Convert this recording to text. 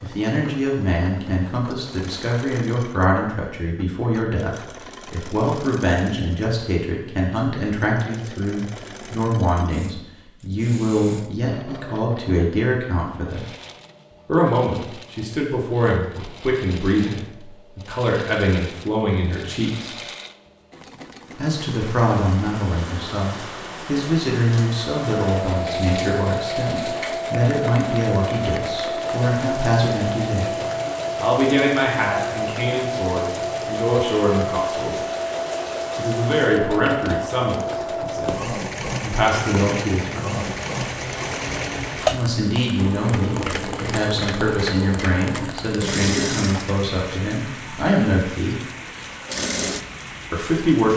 If the energy of man can encompass the discovery of your fraud and treachery before your death, if wealth, revenge, and just hatred can hunt and track you through your windings, you will yet be called to a dear account for them. For a moment, she stood before him with quickened breathing, the color ebbing and flowing in her cheeks. As to the fraud on Madeline herself, his visitor knew so little about its nature or extent that it might be a lucky guess, or a haphazard accusation. I'll be getting my hat and cane and sword, and go ashore in the Cotswolds. It is a very peremptory summons, he said, and passed the note to his friend. Unless indeed you know me, and have some purpose in your brain, said the stranger, coming close up to him. I am no thief. For 50 work